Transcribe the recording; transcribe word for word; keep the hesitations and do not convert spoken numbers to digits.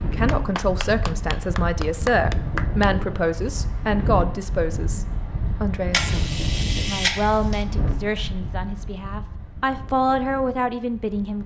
Cannot control circumstances, my dear sir. Man proposes, and God disposes. Andreas. My well-meant exertions on his behalf, I followed her without even bidding him